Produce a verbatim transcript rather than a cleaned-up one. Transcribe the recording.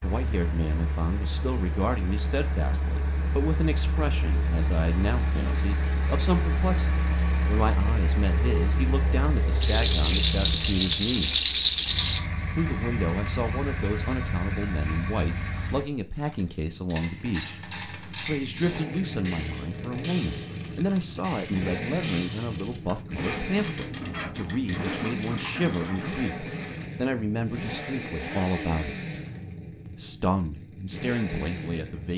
The white-haired man I found was still regarding me steadfastly, but with an expression, as I now fancied, of some perplexity. When my eyes met his, he looked down at the staghound that sat between his knees. Through the window, I saw one of those unaccountable men in white, lugging a packing case along the beach. The phrase drifted loose on my mind for a moment, and then I saw it in red lettering on a little buff-colored pamphlet, to read which made one shiver and creep. Then I remembered distinctly all about it. Stunned and staring blankly at the vacant